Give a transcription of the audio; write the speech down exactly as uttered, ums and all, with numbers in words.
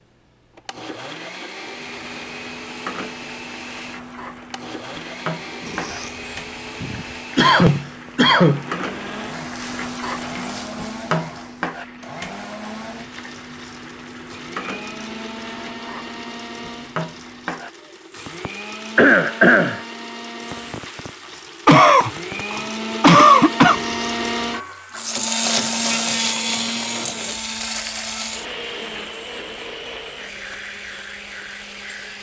(no speech)